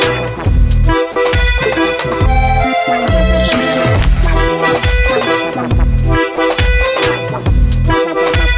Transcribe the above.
(no speech)